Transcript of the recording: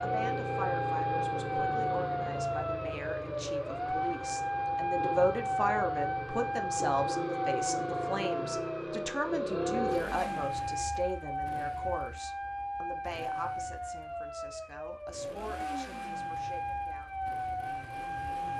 A band of firefighters was quickly organized by the mayor and chief of police, and the devoted firemen put themselves in the face of the flames, determined to do their utmost to stay them in their course. On the bay opposite San Francisco, a score of chimneys were shaken down.